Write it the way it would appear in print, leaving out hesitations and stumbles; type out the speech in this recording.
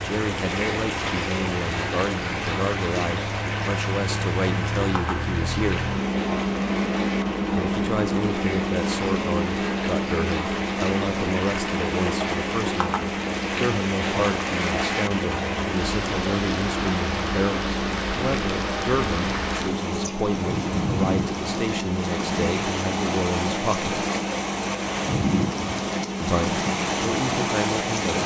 Jerry had no right to be anywhere in the garden when Bernard arrived, much less to write and tell you that he was here. "And if he tries anything of that sort on," thought Durham, "I will have him arrested at once for the first matter." Durham worked hard to be a scoundrel. He was such a learned instrument of avarice. However, Durham, true to his appointment, arrived at the station the next day and had the will in his pocket. "But don't you think I met him at